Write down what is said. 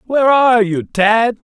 Where are you, Tad?